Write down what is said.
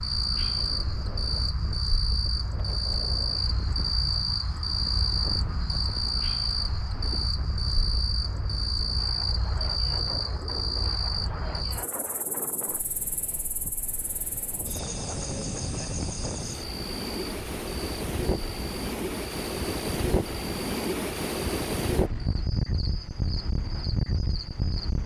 (no speech)